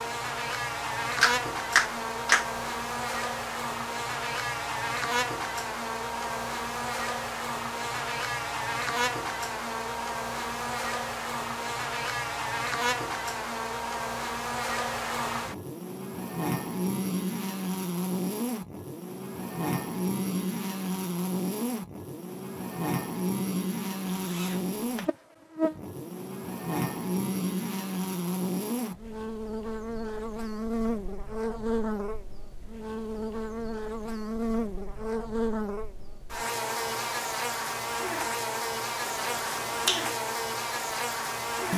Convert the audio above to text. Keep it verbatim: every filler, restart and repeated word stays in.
(no speech)